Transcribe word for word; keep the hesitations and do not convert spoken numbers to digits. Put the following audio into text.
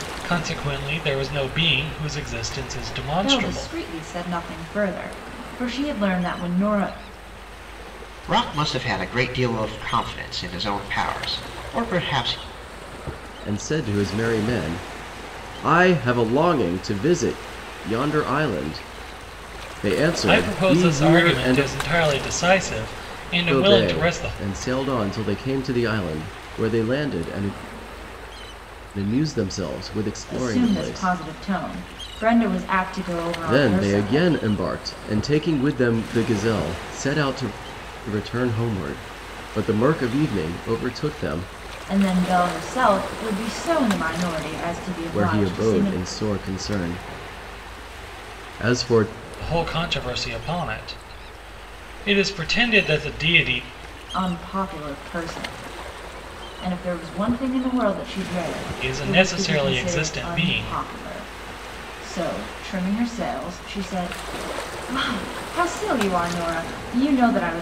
Consequently, there was no being whose existence is demonstrable. Belle discreetly said nothing further, for she had learned that when Nora... Rock must have had a great deal of confidence in his own powers, or perhaps... And said to his merry men, I have a longing to visit yonder island. They answered, I propose this argument is entirely decisive, and am willing to rest them. And sailed on till they came to the island, where they landed and amused themselves with exploring the place. Assume this positive tone. Brenda was apt to go over on Then they again embarked, and taking with them the gazelle, set out to return homeward. But the murk of evening overtook them, and then Belle herself would be so in the minority as to be obliged where he abode in sore concern. As for the whole controversy upon it, it is pretended that the deity... Unpopular person. And if there was one thing in the world that she dreaded... is a necessarily existent being. So, trimming her sails, she said, My, how silly you are, Nora. You know that I was